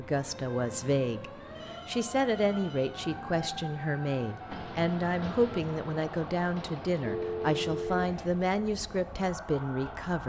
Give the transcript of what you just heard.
Augusta was vague. She said at any rate she'd question her maid, and I'm hoping that when I go down to dinner I shall find the manuscript has been recovered.